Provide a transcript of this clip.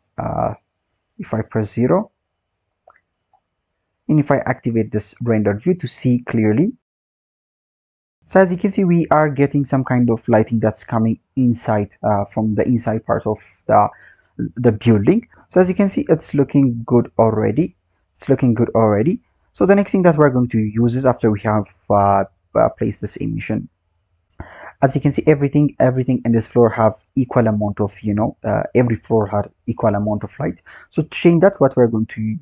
if I press 0, and if I activate this rendered view to see clearly, so as you can see, we are getting some kind of lighting that's coming inside from the inside part of the building. So as you can see, it's looking good already. So the next thing that we're going to use is, after we have placed this emission, as you can see, everything in this floor have equal amount of, every floor has equal amount of light. So to change that, what we're going to